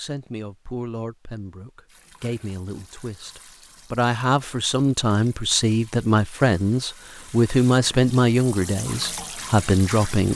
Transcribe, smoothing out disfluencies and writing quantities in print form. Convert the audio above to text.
sent me of poor Lord Pembroke gave me a little twist. But I have for some time perceived that my friends, with whom I spent my younger days, have been dropping